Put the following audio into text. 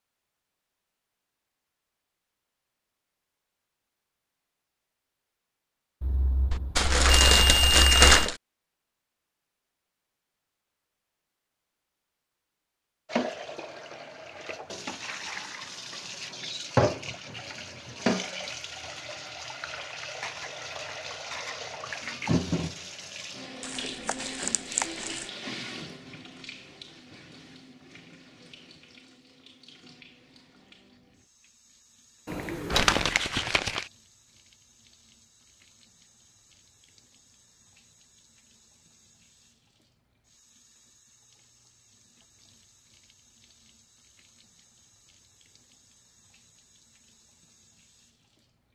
(no speech)